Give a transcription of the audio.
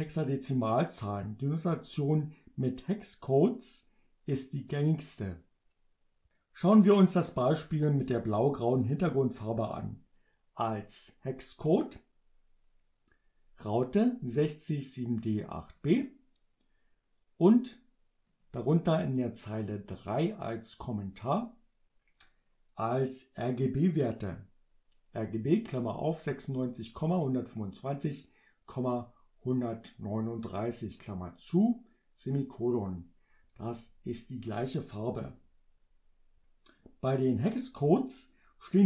Hexadezimalzahlen. Die Notation mit Hexcodes ist die gängigste. Schauen wir uns das Beispiel mit der blau-grauen Hintergrundfarbe an. Als Hexcode Raute 607D8B und darunter in der Zeile 3 als Kommentar als RGB-Werte. RGB, Klammer auf, 96, 125, 139, Klammer zu, Semikolon. Das ist die gleiche Farbe. Bei den Hexcodes stehen